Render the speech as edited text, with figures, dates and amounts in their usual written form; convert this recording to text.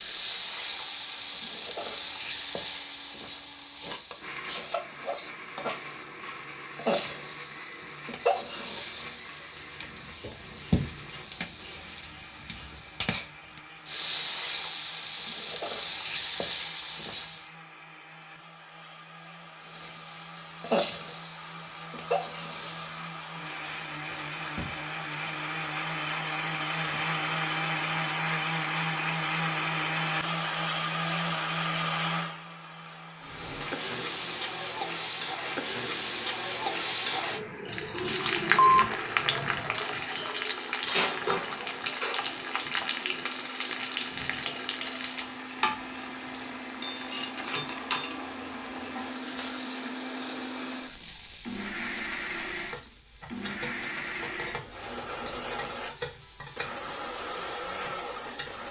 (no speech)